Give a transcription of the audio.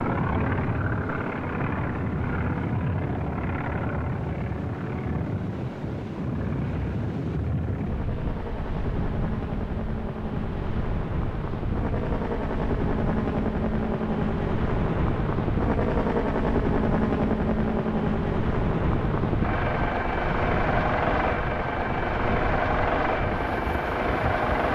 (no speech)